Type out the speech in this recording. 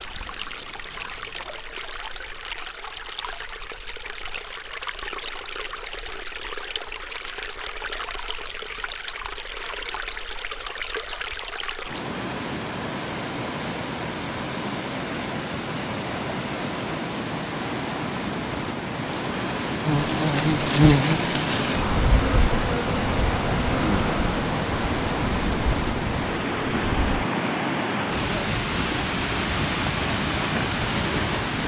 (no speech)